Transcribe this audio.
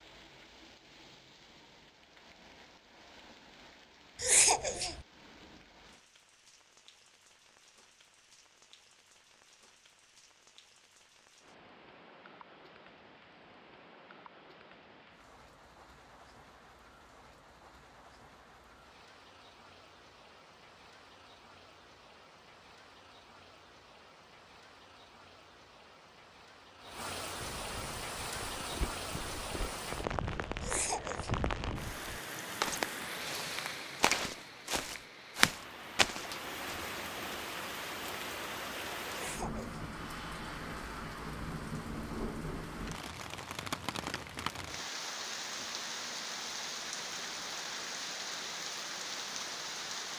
(no speech)